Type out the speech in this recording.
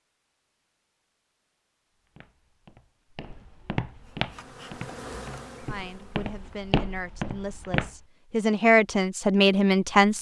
Mind would have been inert and listless. His inheritance had made him intense